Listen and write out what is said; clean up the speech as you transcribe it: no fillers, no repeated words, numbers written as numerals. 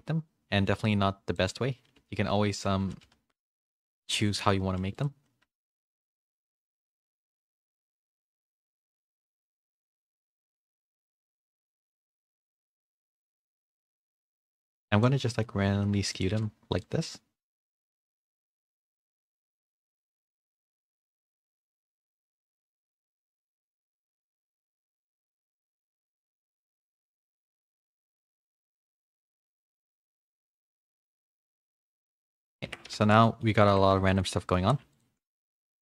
them, and definitely not the best way. You can always choose how you want to make them. I'm going to just like randomly skew them like this. Okay, so now we got a lot of random stuff going on.